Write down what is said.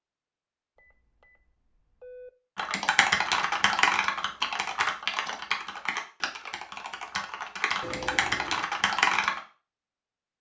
(no speech)